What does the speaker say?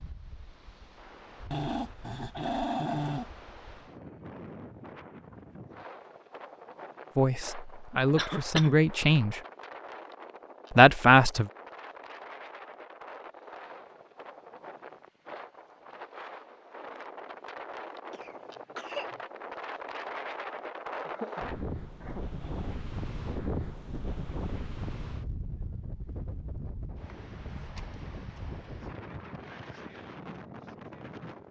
Voice. I looked for some great change. That fast to...